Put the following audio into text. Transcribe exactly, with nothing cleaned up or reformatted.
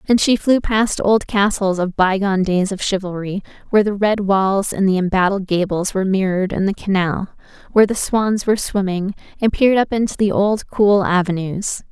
and she flew past old castles of bygone days of chivalry, where the red walls and the embattled gables were mirrored in the canal, where the swans were swimming, and peered up into the old cool avenues.